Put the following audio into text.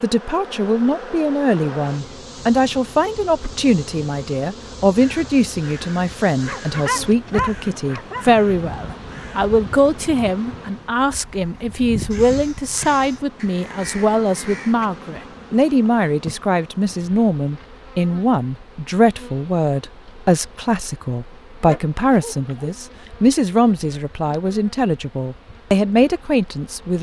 The departure will not be an early one, and I shall find an opportunity, my dear, of introducing you to my friend and her sweet little kitty. Very well. I will go to him and ask him if he is willing to side with me as well as with Margaret. Lady Myrie described Mrs. Norman in one dreadful word, as classical. By comparison with this, Mrs. Romsey's reply was intelligible. They had made acquaintance with